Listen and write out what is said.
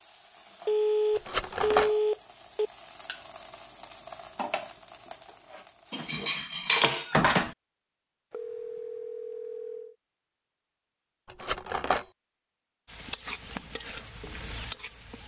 (no speech)